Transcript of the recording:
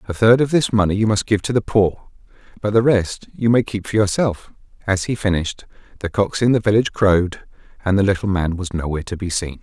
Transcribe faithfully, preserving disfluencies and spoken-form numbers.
A third of this money you must give to the poor, but the rest you may keep for yourself." As he finished, the cocks in the village crowed, and the little man was nowhere to be seen.